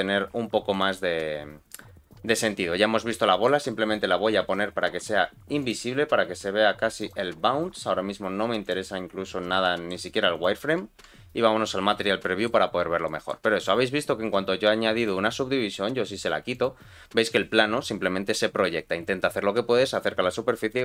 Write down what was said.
tener un poco más de sentido. Ya hemos visto la bola, simplemente la voy a poner para que sea invisible, para que se vea casi el bounce. Ahora mismo no me interesa incluso nada, ni siquiera el wireframe. Y vámonos al material preview para poder verlo mejor. Pero eso, habéis visto que en cuanto yo he añadido una subdivisión, yo si se la quito, veis que el plano simplemente se proyecta. Intenta hacer lo que puedes, acerca la superficie